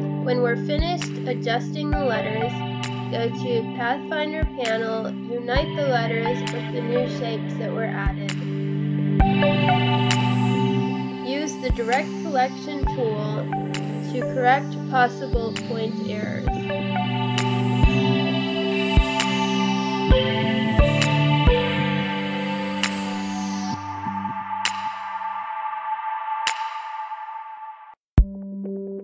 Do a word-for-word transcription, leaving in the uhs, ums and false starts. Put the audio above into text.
When we're finished adjusting the letters, go to Pathfinder panel, unite the letters with the new shapes that were added. Use the Direct Selection tool to correct possible point errors.